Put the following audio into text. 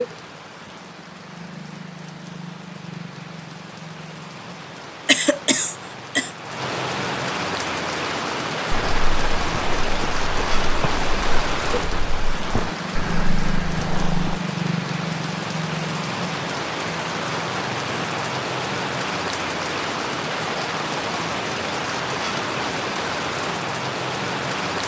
(no speech)